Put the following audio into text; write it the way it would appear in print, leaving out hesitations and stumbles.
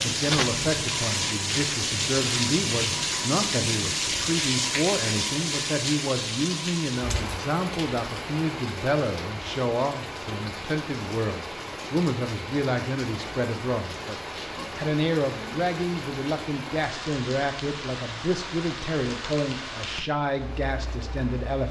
The general effect upon Odysseus observed indeed was not that he was treating for anything, but that he was using an exampled opportunity to bellow and show off to an authentic world. Rumors of his real identity spread abroad, but had an air of dragging the reluctant Gaston after it like a brisk little terrier pulling a shy, gas-distended elephant.